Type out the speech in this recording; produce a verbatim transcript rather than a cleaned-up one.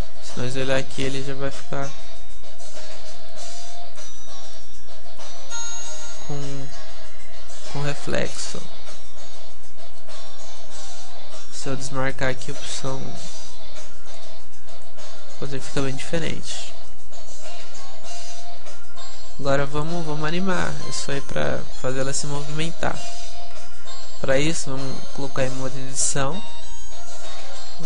Se nós olhar aqui, ele já vai ficar com, com reflexo. Se eu desmarcar aqui a opção, o poder fica bem diferente. Agora vamos, vamos animar isso aí para fazer ela se movimentar. Para isso, vamos colocar em modo edição.